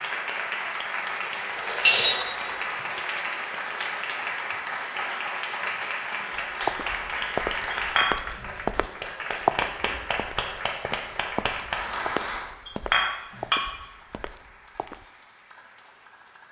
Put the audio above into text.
(no speech)